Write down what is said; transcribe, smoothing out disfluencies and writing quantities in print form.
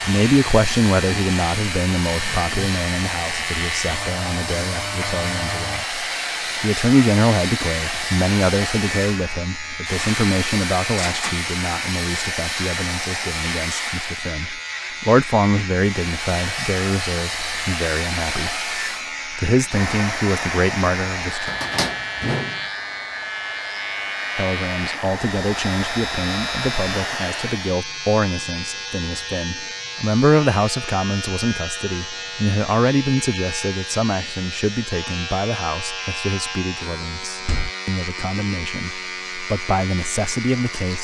Maybe you question whether he would not have been the most popular man in the House could he have sat there on the day after the charting in July. The Attorney General had declared, many others had declared with him, that this information about the latchkey did not in the least affect the evidence as given against Mr. Finn. Lord Fawn was very dignified, very reserved, and very unhappy. To his thinking, he was the great martyr of this trial. Telegrams altogether changed the opinion of the public as to the guilt or innocence of Phineas Finn. A member of the House of Commons was in custody, and it had already been suggested that some action should be taken by the House as to his speedy deliverance of the condemnation. But by the necessity of the case,